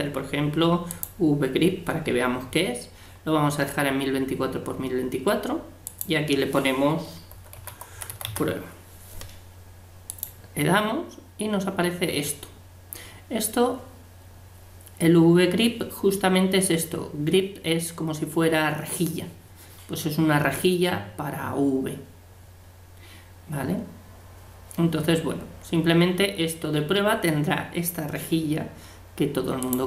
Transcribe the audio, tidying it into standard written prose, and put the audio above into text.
Por ejemplo, vgrip para que veamos qué es. Lo vamos a dejar en 1024 por 1024 y aquí le ponemos prueba. Le damos y nos aparece esto. El vgrip justamente es esto. Grip es como si fuera rejilla. Pues es una rejilla para V. ¿Vale? Entonces, bueno, simplemente esto de prueba tendrá esta rejilla que todo el mundo